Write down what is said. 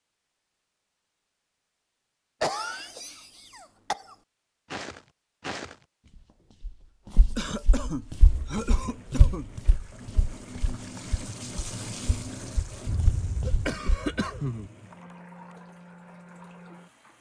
(no speech)